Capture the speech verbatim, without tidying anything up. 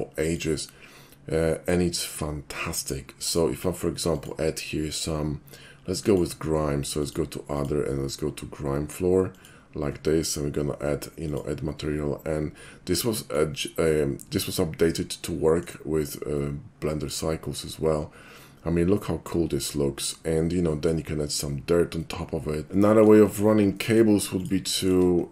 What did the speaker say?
ages, uh, and it's fantastic. So if I, for example, add here some, let's go with grime. So let's go to other and let's go to grime floor like this, and we're gonna add, you know, add material. And this was uh, um, this was updated to work with uh, Blender Cycles as well. I mean, look how cool this looks. And, you know, then you can add some dirt on top of it. Another way of running cables would be to